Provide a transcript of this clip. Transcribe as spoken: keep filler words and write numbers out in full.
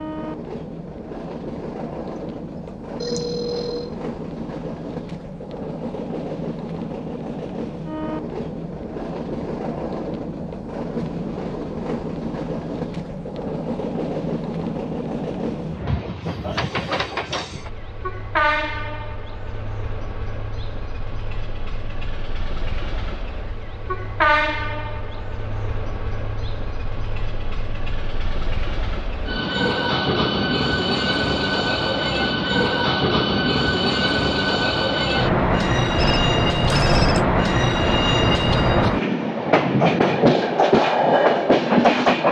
(no speech)